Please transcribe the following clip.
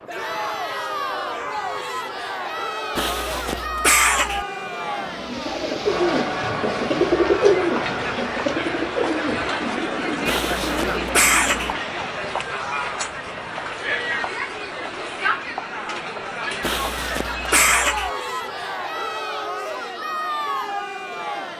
(no speech)